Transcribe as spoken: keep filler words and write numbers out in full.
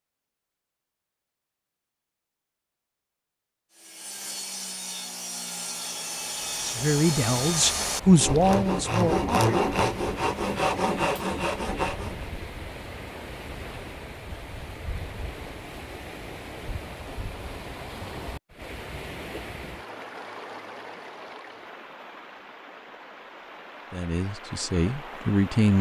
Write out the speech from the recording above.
Dreary dells, whose walls were that is to say, to retain